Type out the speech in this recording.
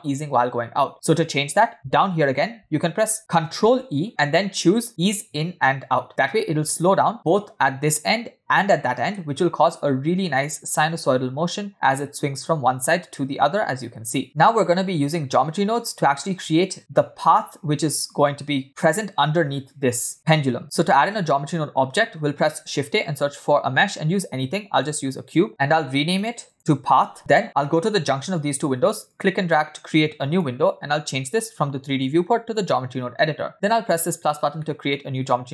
easing while going out. So to change that, down here again, you can press Ctrl E and then choose ease in and out. That way it'll slow down both at this end and at that end, which will cause a really nice sinusoidal motion as it swings from one side to the other, as you can see. Now we're going to be using geometry nodes to actually create the path which is going to be present underneath this pendulum. So to add in a geometry node object, we'll press Shift A and search for a mesh and use anything. I'll just use a cube and I'll rename it to path. Then I'll go to the junction of these two windows, click and drag to create a new window, and I'll change this from the 3D viewport to the geometry node editor. Then I'll press this plus button to create a new geometry